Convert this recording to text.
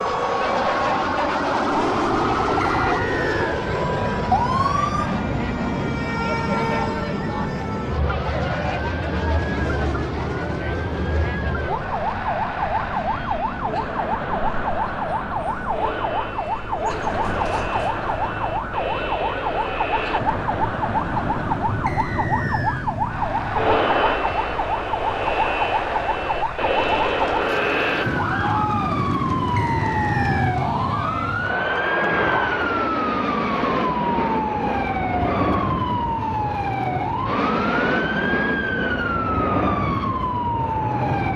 (no speech)